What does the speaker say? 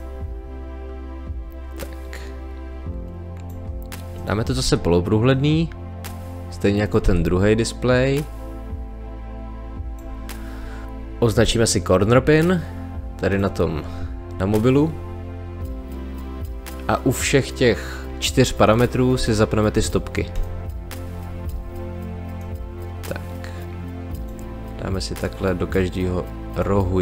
Tak. Dáme to zase poloprůhledný. Stejně jako ten druhý displej. Označíme si corner pin. Tady na mobilu. A u všech těch 4 parametrů si zapneme ty stopky. Tak. Dáme si takhle do každého rohu